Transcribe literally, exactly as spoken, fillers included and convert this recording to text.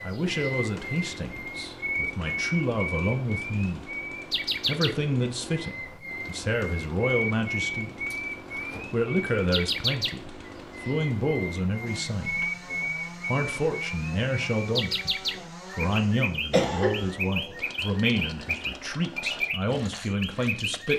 I wish I was at Hastings, with my true love along with me, everything that's fitting to serve his royal majesty, where liquor there is plenty, flowing bowls on every side. Hard fortune ne'er shall daunt me, for I'm young and the world is wide. Romain and his retreat, I almost feel inclined to spit